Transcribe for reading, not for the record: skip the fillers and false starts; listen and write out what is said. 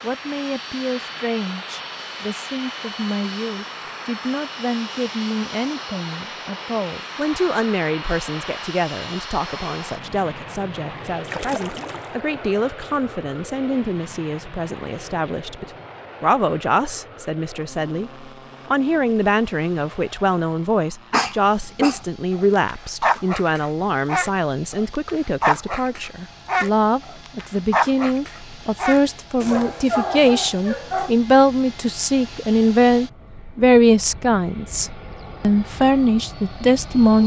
What may appear strange, the sins of my youth did not then give me any pain at all. When two unmarried persons get together and talk upon such delicate subjects as the present, a great deal of confidence and intimacy is presently established between. "Bravo, Jos!" said Mr. Sedley. On hearing the bantering of which well-known voice, Jos instantly relapsed into an alarmed silence and quickly took his departure. Love, at the beginning, a thirst for mortification, impelled me to seek and invent various kinds, and furnish the testimony